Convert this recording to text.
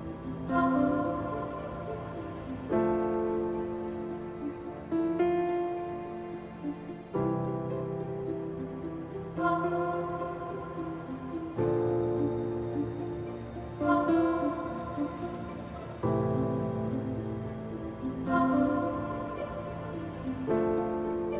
(no speech)